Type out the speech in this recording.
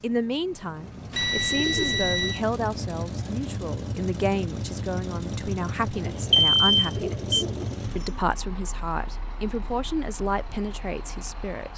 In the meantime, it seems as though we held ourselves neutral in the game which is going on between our happiness and our unhappiness. It departs from his heart, in proportion as light penetrates his spirit.